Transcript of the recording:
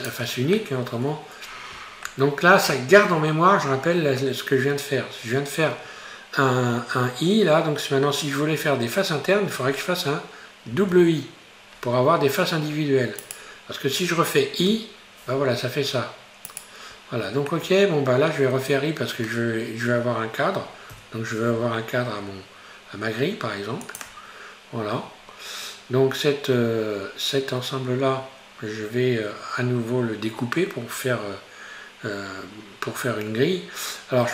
à face unique, autrement. Donc là, ça garde en mémoire, je rappelle ce que je viens de faire. Je viens de faire un I là, donc maintenant si je voulais faire des faces internes, il faudrait que je fasse un double I pour avoir des faces individuelles. Parce que si je refais I, ben voilà, ça fait ça. Voilà, donc ok, bon bah là je vais refaire I parce que je vais avoir un cadre. Donc je vais avoir un cadre à ma grille par exemple. Voilà. Donc cet ensemble là, je vais à nouveau le découper pour faire une grille. Alors